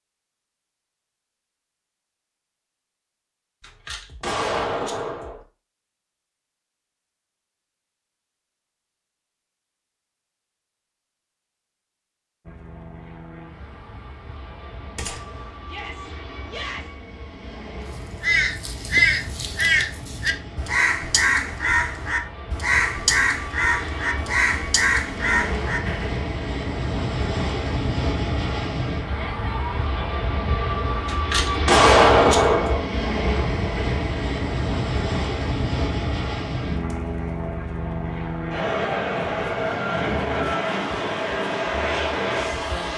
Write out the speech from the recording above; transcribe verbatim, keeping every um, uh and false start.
(no speech)